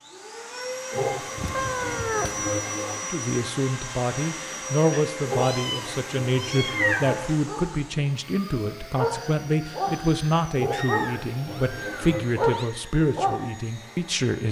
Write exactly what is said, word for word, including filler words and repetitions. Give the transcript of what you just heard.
to the assumed body, nor was the body of such a nature that food could be changed into it. Consequently, it was not a true eating, but figurative or spiritual eating. Creature is